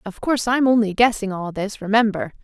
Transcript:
Of course, I'm only guessing all this, remember.